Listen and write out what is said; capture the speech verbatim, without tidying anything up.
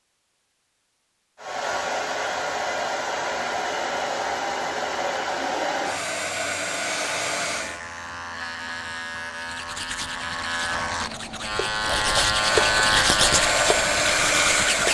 (no speech)